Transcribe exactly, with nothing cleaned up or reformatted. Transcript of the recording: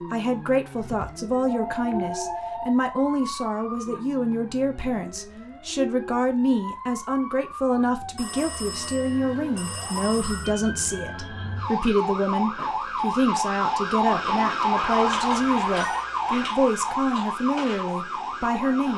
I had grateful thoughts of all your kindness, and my only sorrow was that you and your dear parents should regard me as ungrateful enough to be guilty of stealing your ring. No, he doesn't see it, repeated the woman. He thinks I ought to get up and act in the place as usual, deep voice calling her familiarly by her name.